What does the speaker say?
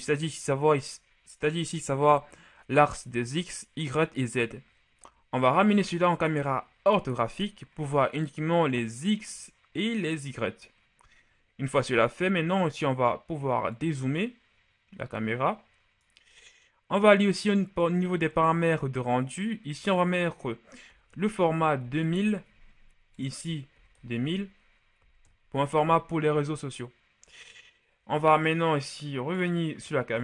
c'est-à-dire ici savoir l'axe des X, Y et Z. On va ramener cela en caméra orthographique pour voir uniquement les X et les Y. Une fois cela fait, maintenant ici on va pouvoir dézoomer la caméra. On va aller aussi au niveau des paramètres de rendu. Ici on va mettre le format 2000, ici 2000, pour un format pour les réseaux sociaux. On va maintenant ici revenir sur la caméra.